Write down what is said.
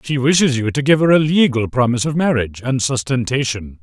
She wishes you to give her a legal promise of marriage and sustentation.